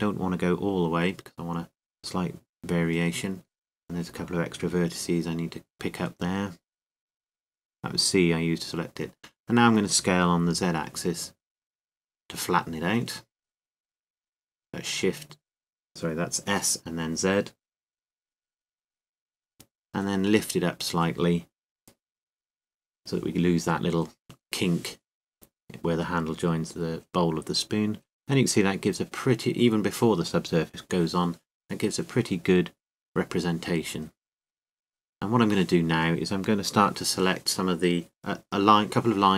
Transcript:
don't want to go all the way because I want a slight variation, and there's a couple of extra vertices I need to pick up there. That was C I used to select it. And now I'm going to scale on the Z axis to flatten it out. That's S and then Z. And then lift it up slightly so that we lose that little kink where the handle joins the bowl of the spoon. And you can see that gives a pretty, even before the subsurface goes on, that gives a pretty good representation. And what I'm going to do now is I'm going to start to select some of the couple of lines